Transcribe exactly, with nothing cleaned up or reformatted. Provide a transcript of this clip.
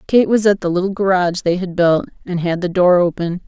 Kate was at the little garage they had built and had the door open